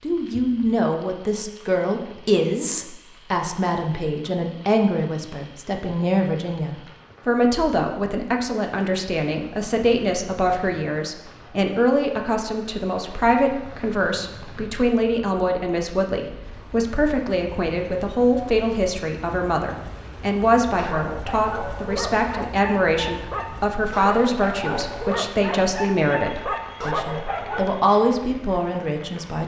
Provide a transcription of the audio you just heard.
"Do you know what this girl is?" asked Madame Page in an angry whisper, stepping near Virginia. For Matilda, with an excellent understanding, a sedateness above her years, and early accustomed to the most private converse between Lady Elmwood and Miss Woodley, was perfectly acquainted with the whole fatal history of her mother, and was by her taught the respect and admiration of her father's virtues which they justly merited. There will always be poor and rich in spite